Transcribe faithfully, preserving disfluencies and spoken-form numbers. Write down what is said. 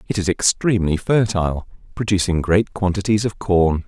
It is extremely fertile, producing great quantities of corn.